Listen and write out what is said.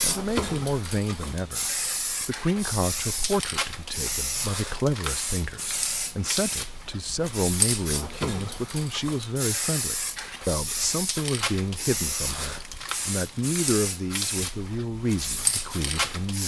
It makes me more vain than ever. The Queen caused her portrait to be taken by the cleverest painters, and sent it to several neighboring kings with whom she was very friendly. Well, something was being hidden from her, and that neither of these was the real reason of the Queen's unusual